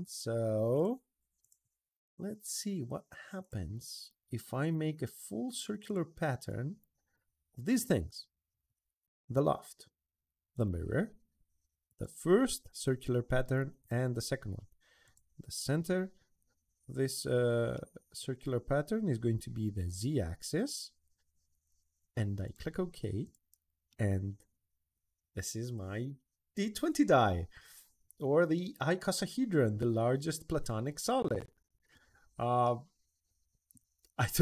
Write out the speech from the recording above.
So let's see what happens if I make a full circular pattern of these things. The loft, the mirror, the first circular pattern, and the second one. The center of this circular pattern is going to be the z-axis, and I click OK, and this is my D20 die, or the icosahedron, the largest platonic solid.